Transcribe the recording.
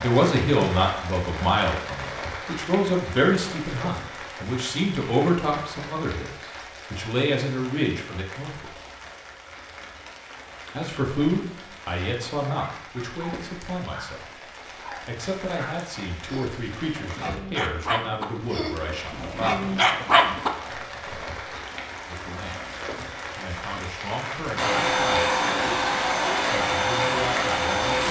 There was a hill not above a mile from there, which rose up very steep and high, and which seemed to overtop some other hills, which lay as in a ridge from it northward. As for food, I yet saw not which way to supply myself, except that I had seen 2 or 3 creatures with hairs run out of the wood where I shot my father. With the lamp, and I found a strong current.